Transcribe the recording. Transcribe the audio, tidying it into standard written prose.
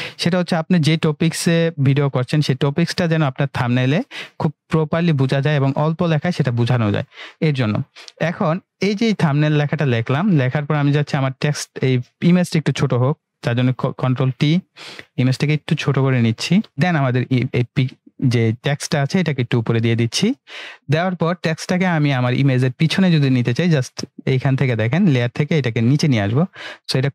সেটা হচ্ছে আপনি যে টপিকসে ভিডিও করছেন সেই টপিকসটা যেন আপনার থাম্বনেইলে খুব প্রপারলি বোঝা যায় এবং অল্প লেখায় সেটা বোঝানো যায়, এর জন্য। এখন এই যে থাম্বনেইল লেখাটা লিখলাম, লেখার পর আমি যাচ্ছি আমার টেক্সট, এই ইমেজটা একটু ছোট হোক, তার জন্য Ctrl+T, ইমেজটাকে একটু ছোট করে নিচ্ছি। দেন আমাদের যে টেক্সটটা আছে এটাকে একটু উপরে দিয়ে দিচ্ছি। দেওয়ার পর টেক্সটটাকে আমি আমার ইমেজের পিছনে যদি নিতে চাই, জাস্ট এইখান থেকে দেখেন লেয়ার থেকে এটাকে নিচে নিয়ে আসবো। সো এটা